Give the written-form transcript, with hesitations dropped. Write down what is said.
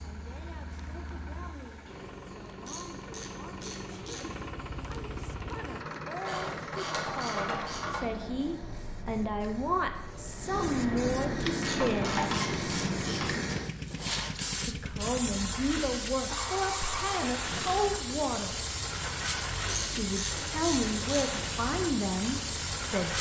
Andrea tried to grab me, but Mom caught me first. I spun all the time, said he, and I want some more to spin. To come and do the work for a pan of cold water. He would tell me where to find them, said